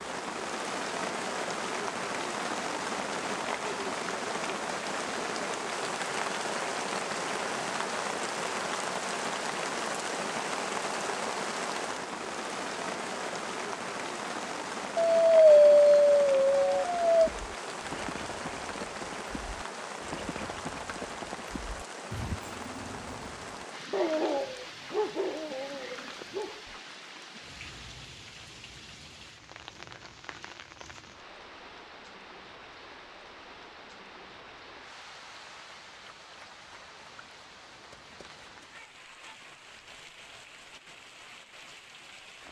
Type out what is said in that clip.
(no speech)